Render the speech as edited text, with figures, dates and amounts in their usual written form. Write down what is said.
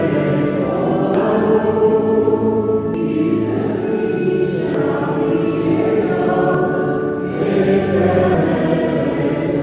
(no speech)